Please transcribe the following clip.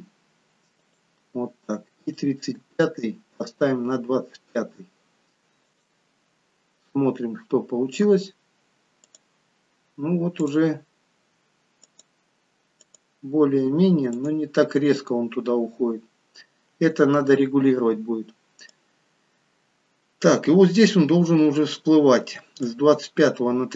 Вот так. И 35 поставим на 25. Смотрим, что получилось. Ну вот уже более-менее, но не так резко он туда уходит. Это надо регулировать будет. Так, и вот здесь он должен уже всплывать с 25 на